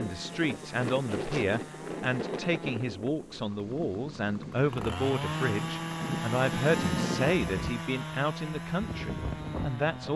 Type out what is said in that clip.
in the streets and on the pier, and taking his walks on the walls and over the border bridge, and I've heard him say that he'd been out in the country, and that's all.